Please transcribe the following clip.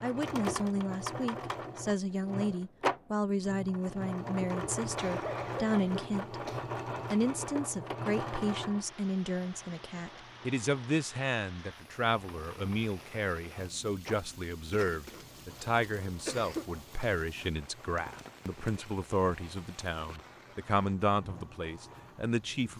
I witnessed only last week, says a young lady, while residing with my married sister down in Kent. An instance of great patience and endurance in a cat. It is of this hand that the traveler Emile Carey has so justly observed the tiger himself would perish in its grasp. The principal authorities of the town, the commandant of the place, and the chief